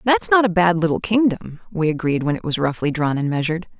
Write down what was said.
"That's not a bad little kingdom," we agreed when it was roughly drawn and measured.